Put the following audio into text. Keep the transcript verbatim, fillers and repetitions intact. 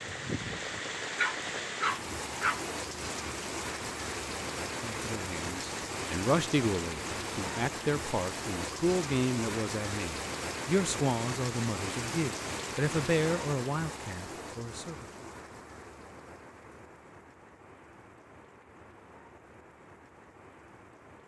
and rushed eagerly to act their part in the cruel game that was at hand. Your swans are the mothers of youth, but if a bear or a wildcat or a serpent